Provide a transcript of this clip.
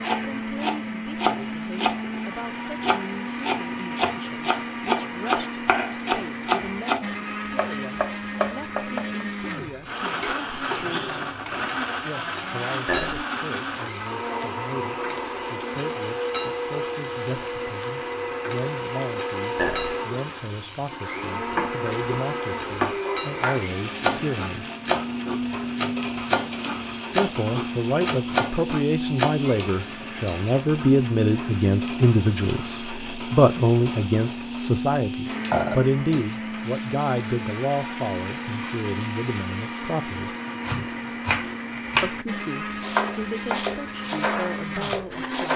Aristocracy, today democracy, and always tyranny. Therefore, the right of appropriation by labor shall never be admitted against individuals, but only against society. But indeed, what guide did the law follow in creating the demand of property? A cookie, so they can touch you for $1 of